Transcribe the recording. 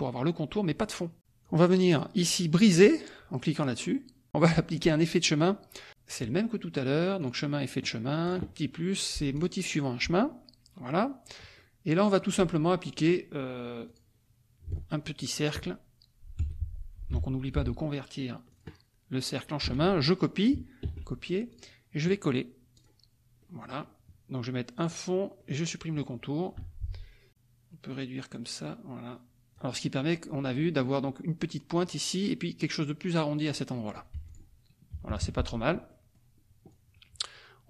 pour avoir le contour, mais pas de fond. On va venir ici briser, en cliquant là-dessus. On va appliquer un effet de chemin. C'est le même que tout à l'heure, donc chemin, effet de chemin, petit plus, c'est motif suivant un chemin. Voilà. Et là, on va tout simplement appliquer un petit cercle. Donc on n'oublie pas de convertir le cercle en chemin. Je copie, copier, et je vais coller. Voilà. Donc je vais mettre un fond et je supprime le contour. On peut réduire comme ça, voilà. Alors ce qui permet, qu'on a vu, d'avoir donc une petite pointe ici et puis quelque chose de plus arrondi à cet endroit-là. Voilà, c'est pas trop mal.